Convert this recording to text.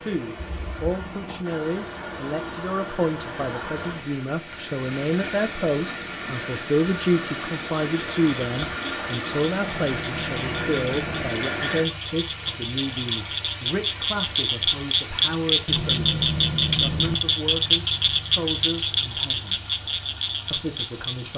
2. All functionaries elected or appointed by the present Duma shall remain at their posts and fulfill the duties confided to them until their places shall be filled by representatives of the new Duma. Rich classes oppose the power of the census, government of workers, soldiers and peasants. Justice of the Commissar.